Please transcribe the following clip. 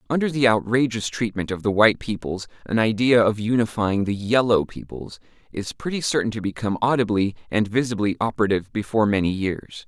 Under the outrageous treatment of the white peoples, an idea of unifying the yellow peoples is pretty certain to become audibly and visibly operative before many years.